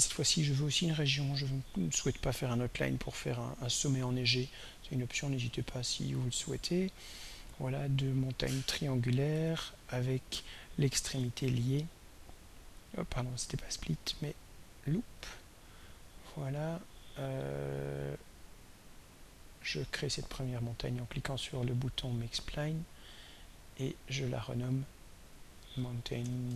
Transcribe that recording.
Cette fois-ci, je veux aussi une région. Je ne souhaite pas faire un outline pour faire un sommet enneigé. C'est une option, n'hésitez pas si vous le souhaitez. Voilà, 2 montagnes triangulaires avec l'extrémité liée. Oh, pardon, c'était pas split, mais loop. Voilà. Je crée cette première montagne en cliquant sur le bouton Make Spline et je la renomme Mountain